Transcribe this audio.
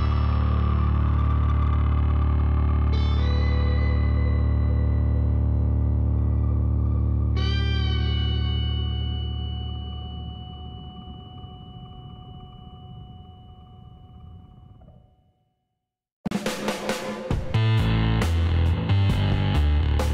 (no speech)